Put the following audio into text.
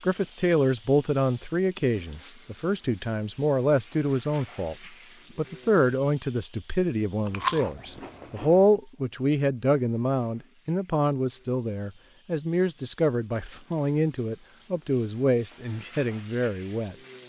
Griffith Taylor's bolted on 3 occasions, the first 2 times more or less due to his own fault, but the third owing to the stupidity of one of the sailors. The hole which we had dug in the mound in the pond was still there, as Meares discovered by falling into it up to his waist and getting very wet.